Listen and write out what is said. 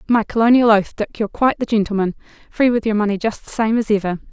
My colonial oath, Dick, you're quite the gentleman, free with your money just the same as ever.